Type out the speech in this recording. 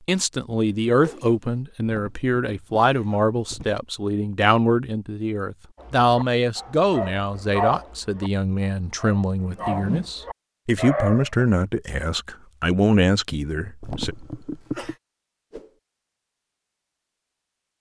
Instantly the earth opened, and there appeared a flight of marble steps leading downward into the earth. "Thou mayest go now, Zadok," said the young man, trembling with eagerness. "If you promised her not to ask, I won't ask either," said